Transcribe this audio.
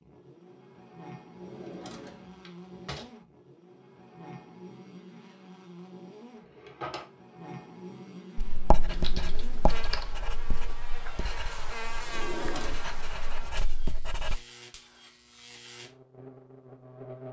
(no speech)